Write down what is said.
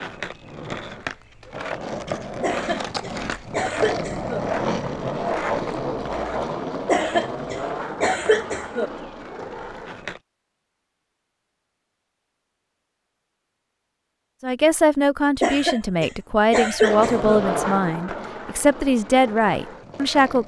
So I guess I've no contribution to make to quieting Sir Walter Bullivant's mind, except that he's dead right. Unshackled